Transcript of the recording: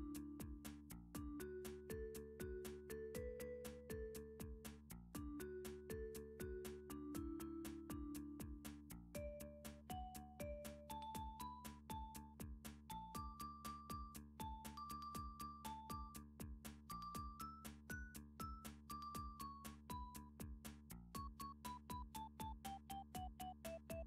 (no speech)